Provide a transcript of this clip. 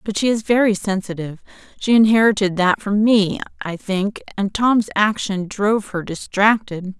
But she is very sensitive. She inherited that from me, I think, and Tom's action drove her distracted.